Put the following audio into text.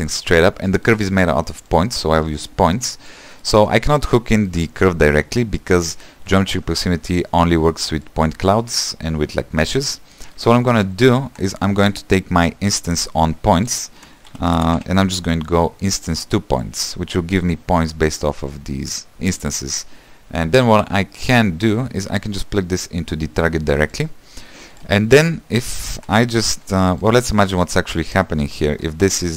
straight up, and the curve is made out of points, so I'll use points. So I cannot hook in the curve directly because geometry proximity only works with point clouds and with like meshes. So what I'm going to do is I'm going to take my instance on points, and I'm just going to go instance 2 points, which will give me points based off of these instances. And then what I can do is I can just plug this into the target directly. And then if I just, well, let's imagine what's actually happening here. If this is